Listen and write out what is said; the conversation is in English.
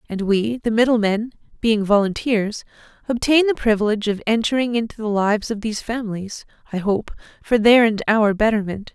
and we, the middlemen, being volunteers, obtain the privilege of entering into the lives of these families, I hope, for their and our betterment.